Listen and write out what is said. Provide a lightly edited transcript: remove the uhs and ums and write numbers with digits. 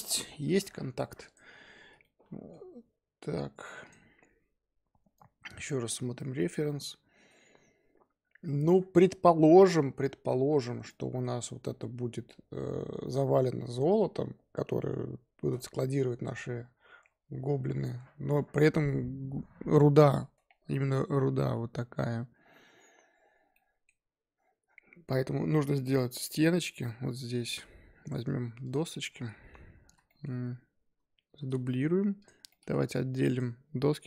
есть контакт. Так. Еще раз смотрим референс. Ну, предположим, что у нас вот это будет завалено золотом, которое будут складировать наши гоблины. Но при этом руда, именно руда вот такая. Поэтому нужно сделать стеночки. Вот здесь возьмем досочки, дублируем. Давайте отделим доски.